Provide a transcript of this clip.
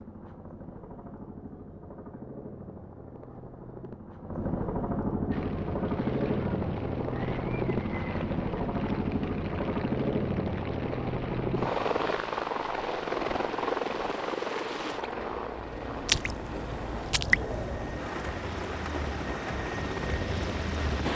(no speech)